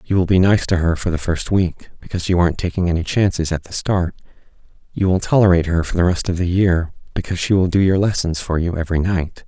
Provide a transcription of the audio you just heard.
You will be nice to her for the first week because you aren't taking any chances at the start. You will tolerate her for the rest of the year because she will do your lessons for you every night.